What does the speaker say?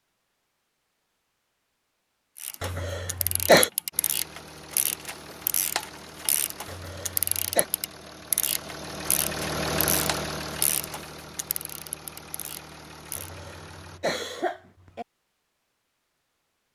(no speech)